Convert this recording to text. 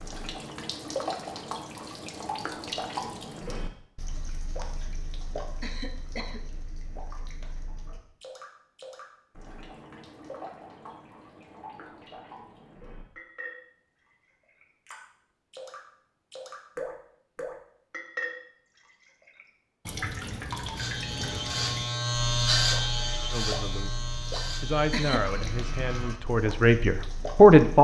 His eyes narrowed and his hand moved toward his rapier.